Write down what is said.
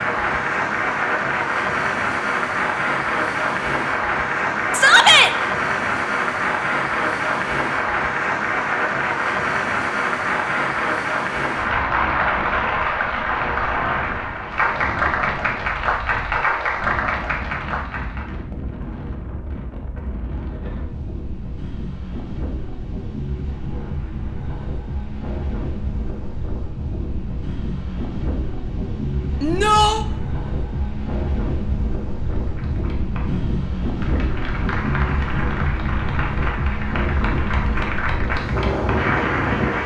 (no speech)